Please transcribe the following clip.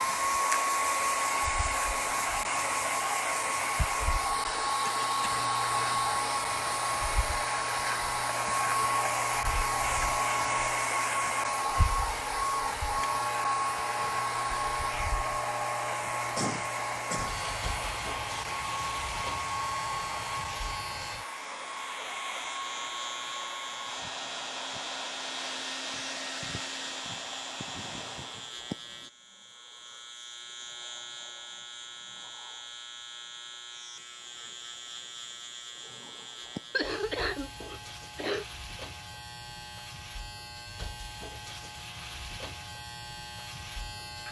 (no speech)